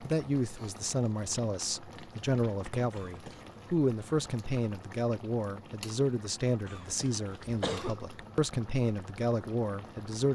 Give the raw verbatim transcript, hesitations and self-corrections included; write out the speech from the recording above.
That youth was the son of Marcellus, the general of cavalry, who in the first campaign of the Gallic War had deserted the standard of the Caesar and the Republic. First campaign of the Gallic War had deserted